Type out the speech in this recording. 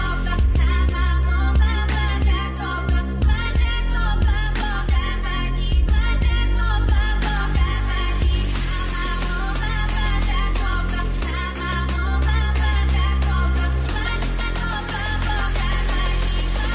(no speech)